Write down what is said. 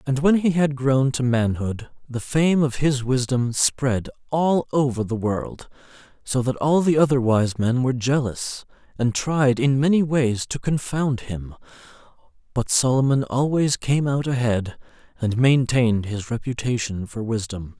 And when he had grown to manhood, the fame of his wisdom spread all over the world, so that all the other wise men were jealous, and tried in many ways to confound him. But Solomon always came out ahead, and maintained his reputation for wisdom.